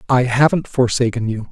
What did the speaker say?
I haven't forsaken you.